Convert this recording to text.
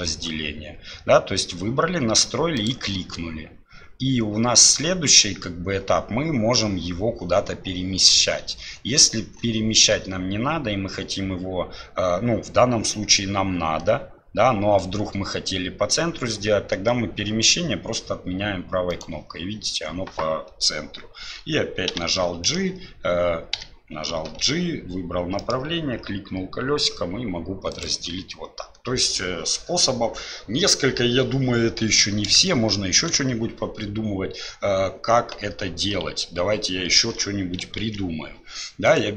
разделения. Да, то есть выбрали, настроили и кликнули. И у нас следующий этап, мы можем его куда-то перемещать. Если перемещать нам не надо, и мы хотим его, в данном случае нам надо, да, ну а вдруг мы хотели по центру сделать, тогда мы перемещение просто отменяем правой кнопкой. Видите, оно по центру. И опять нажал G, выбрал направление, кликнул колесиком и могу подразделить вот так. То есть способов несколько, я думаю, это еще не все, можно еще что-нибудь попридумывать, как это делать. Давайте я еще что-нибудь придумаю. Да,